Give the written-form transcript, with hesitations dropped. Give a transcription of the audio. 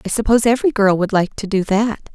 I suppose every girl would like to do that.